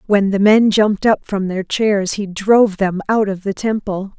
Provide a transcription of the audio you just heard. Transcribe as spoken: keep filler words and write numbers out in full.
When the men jumped up from their chairs, he drove them out of the temple.